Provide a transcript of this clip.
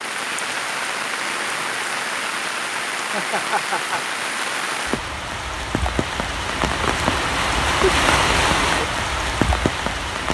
(no speech)